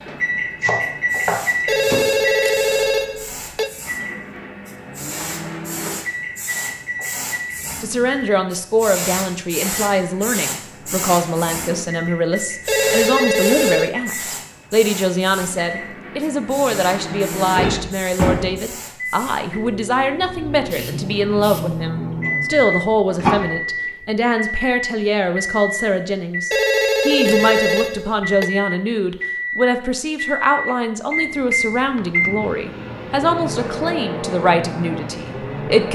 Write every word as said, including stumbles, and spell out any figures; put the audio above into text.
To surrender on the score of gallantry implies learning, recalls Melancus and Amaryllis, and is almost a literary act. Lady Josiana said, "It is a bore that I should be obliged to marry Lord David, I, who would desire nothing better than to be in love with him." Still, the whole was effeminate, and Anne's père Tellier was called Sarah Jennings. He who might have looked upon Josiana nude would have perceived her outlines only through a surrounding glory, has almost a claim to the right of nudity. It